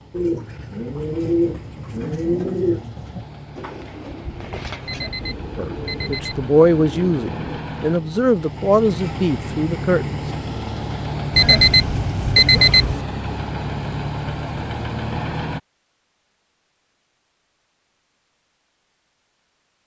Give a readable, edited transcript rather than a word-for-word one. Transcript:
which the boy was using, and observed the quarters of beef through the curtains.